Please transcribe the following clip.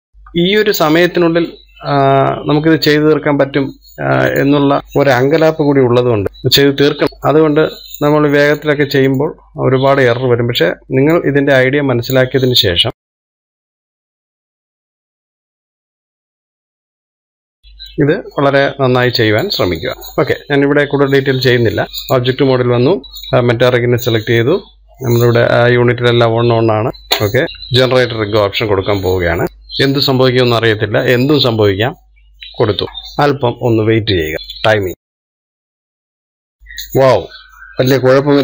ഈ ഒരു സമയത്തിനുള്ളിൽ നമുക്കിത് ചെയ്തു തീർക്കാൻ പറ്റും എന്നുള്ള ഒരു അങ്കലാപ്പ് കൂടി ഉള്ളതുകൊണ്ട് ചെയ്തു തീർക്കണം. അതുകൊണ്ട് നമ്മൾ വേഗത്തിലൊക്കെ ചെയ്യുമ്പോൾ ഒരുപാട് എറർ വരും. പക്ഷേ നിങ്ങൾ ഇതിൻ്റെ ഐഡിയ മനസ്സിലാക്കിയതിന് ശേഷം ഇത് വളരെ നന്നായി ചെയ്യുവാൻ ശ്രമിക്കുക. ഓക്കെ, ഞാനിവിടെ കൂടുതൽ ഡീറ്റെയിൽ ചെയ്യുന്നില്ല. ഒബ്ജക്റ്റ് മോഡിൽ വന്നു, മെറ്റാ റിഗിനെ സെലക്ട് ചെയ്തു. നമ്മളിവിടെ യൂണിറ്റിലെല്ലാം ഓൺ ആണ്. ഓക്കെ, ജനറേറ്റർ റിഗ് ഓപ്ഷൻ കൊടുക്കാൻ പോവുകയാണ്. എന്ത് സംഭവിക്കുമെന്ന് അറിയത്തില്ല, എന്തും സംഭവിക്കാം. കൊടുത്തു, അല്പം ഒന്ന് വെയിറ്റ് ചെയ്യുക. ടൈമിംഗ്, വാവ്, വലിയ കുഴപ്പമില്ല.